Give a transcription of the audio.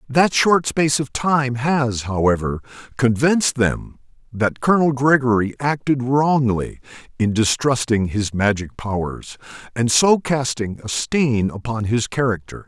That short space of time has, however, convinced them that Colonel Gregory acted wrongly in distrusting his magic powers, and so casting a stain upon his character.